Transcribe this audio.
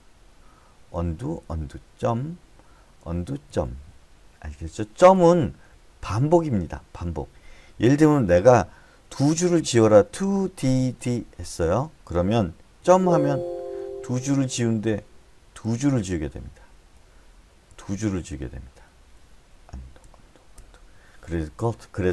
언두점. 알겠죠? 점은 반복입니다. 반복. 예를 들면 내가 두 줄을 지어라 2dd 했어요. 그러면 점하면 두 줄을 지우는데 두 줄을 지우게 됩니다. 두 줄을 지우게 됩니다. 그래서